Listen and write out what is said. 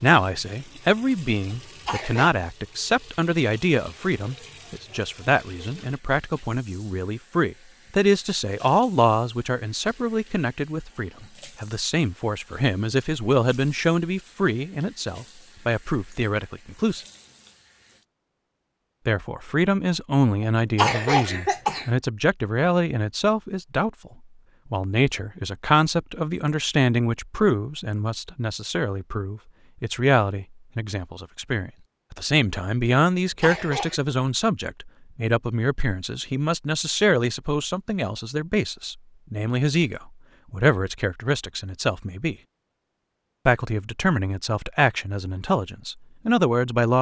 Now I say, every being that cannot act except under the idea of freedom is just for that reason, in a practical point of view, really free. That is to say, all laws which are inseparably connected with freedom have the same force for him as if his will had been shown to be free in itself by a proof theoretically conclusive. Therefore, freedom is only an idea of reason, and its objective reality in itself is doubtful, while nature is a concept of the understanding which proves, and must necessarily prove, its reality in examples of experience. At the same time, beyond these characteristics of his own subject, made up of mere appearances, he must necessarily suppose something else as their basis, namely his ego, whatever its characteristics in itself may be. Faculty of determining itself to action as an intelligence, in other words, by law